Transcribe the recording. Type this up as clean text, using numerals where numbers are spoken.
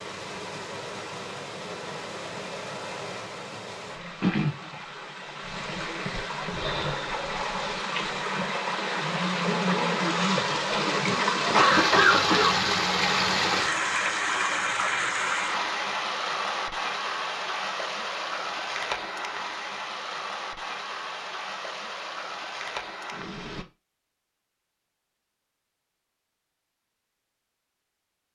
(no speech)